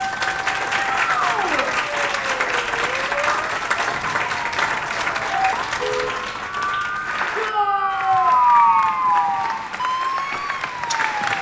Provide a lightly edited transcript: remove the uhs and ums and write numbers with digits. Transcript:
(no speech)